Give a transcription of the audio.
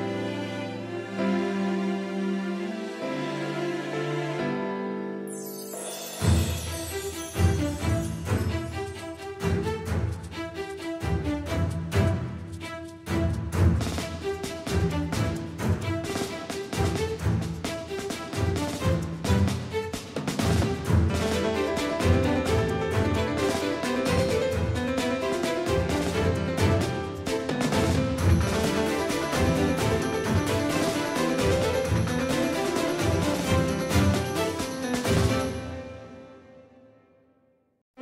(no speech)